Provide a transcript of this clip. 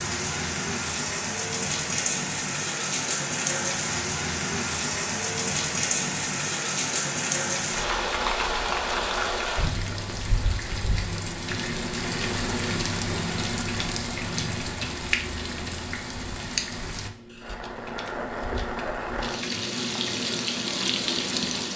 (no speech)